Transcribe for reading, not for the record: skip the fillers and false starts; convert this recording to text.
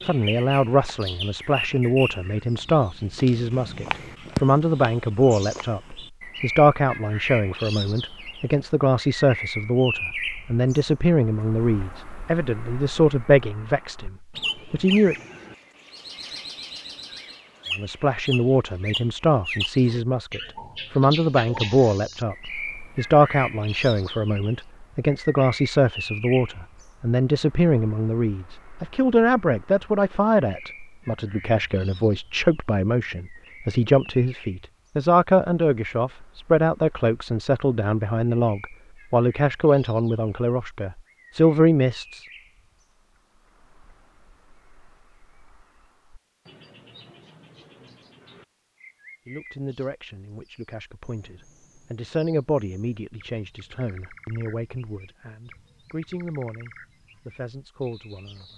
Suddenly a loud rustling and a splash in the water made him start and seize his musket. From under the bank a boar leapt up, his dark outline showing for a moment against the glassy surface of the water, and then disappearing among the reeds. Evidently this sort of begging vexed him, but he knew it. And a splash in the water made him start and seize his musket. From under the bank a boar leapt up, his dark outline showing for a moment against the glassy surface of the water, and then disappearing among the reeds. "I've killed an abrek, that's what I fired at," muttered Lukashka in a voice choked by emotion as he jumped to his feet. Nazarka and Ergushov spread out their cloaks and settled down behind the log, while Lukashka went on with Uncle Eroshka. Silvery mists He looked in the direction in which Lukashka pointed, and discerning a body immediately changed his tone in the awakened wood, and, greeting the morning, the pheasants called to one another.